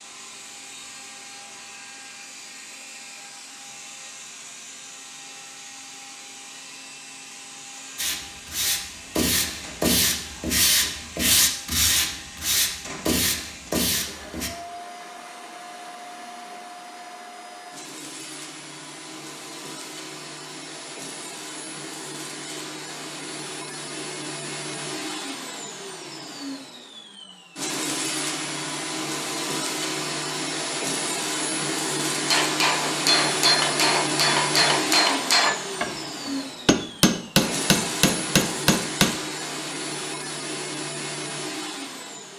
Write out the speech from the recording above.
(no speech)